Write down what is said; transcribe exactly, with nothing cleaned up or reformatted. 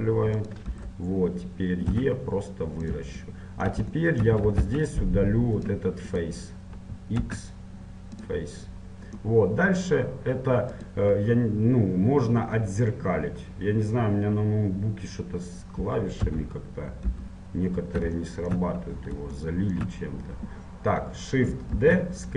Вот, теперь E просто выращу. А теперь я вот здесь удалю вот этот face. X face. Вот, дальше это э, я, ну, можно отзеркалить. Я не знаю, у меня на ноутбуке что-то с клавишами как-то некоторые не срабатывают, его залили чем-то. Так, Shift D.